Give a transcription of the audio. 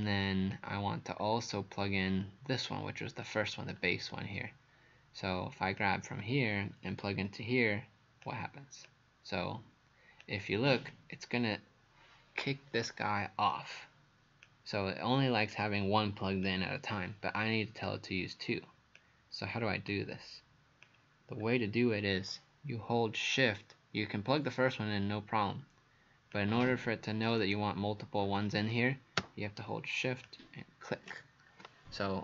And then I want to also plug in this one, which was the first one, the base one here. So if I grab from here and plug into here, what happens? So if you look, it's gonna kick this guy off. So it only likes having one plugged in at a time, but I need to tell it to use 2. So how do I do this? The way to do it is you hold shift. You can plug the first one in, no problem. But in order for it to know that you want multiple ones in here, you have to hold shift and click. So